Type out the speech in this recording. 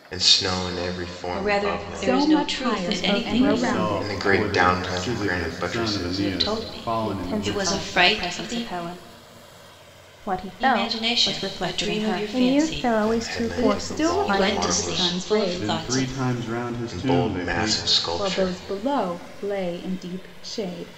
and snow in every form or rather, there is no truth in anything around it. And the great downtime of granite buttresses. He had told me. It was a fright of the what he felt imagination, was reflected in her. In youth, they're always too forceful. Still went to sleep full of thoughts 3 times round his tomb, bold, massive sculpture. While those below lay in deep shade.